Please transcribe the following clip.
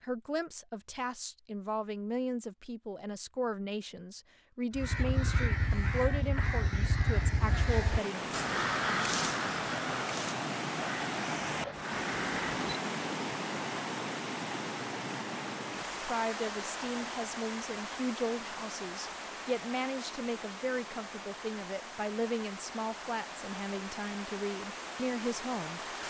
Her glimpse of tasks involving millions of people and a score of nations reduced Main Street from bloated importance to its actual pettiness. Thrived of esteemed husbands and huge old houses, yet managed to make a very comfortable thing of it by living in small flats and having time to read. Near his home,